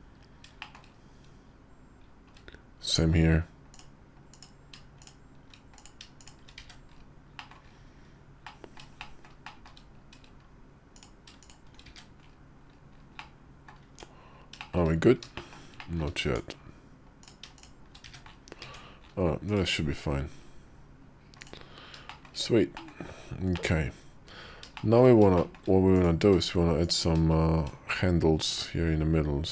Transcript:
Same here. Are we good? Not yet. Oh, that should be fine. Sweet. Okay. Now what we wanna do is we wanna add some handles here in the middle.